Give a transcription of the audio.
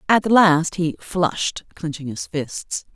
At last he flushed, clenching his fists.